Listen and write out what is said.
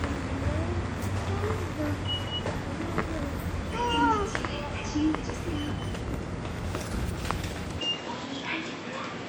(no speech)